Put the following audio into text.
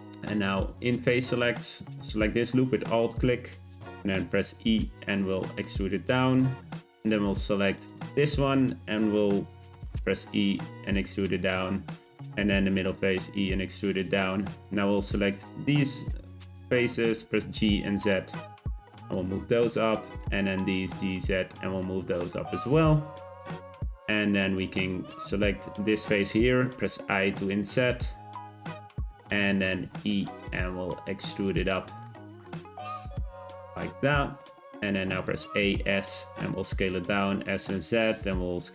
And now in phase select, select this loop with alt click and then press E and we'll extrude it down. And then we'll select this one and we'll press E and extrude it down. And then the middle phase, E and extrude it down. Now we'll select these faces, press G and Z. And we'll move those up, and then these G, Z, and we'll move those up as well. And then we can select this face here, press I to inset, and then E, and we'll extrude it up like that. And then now press A, S, and we'll scale it down, S and Z, and we'll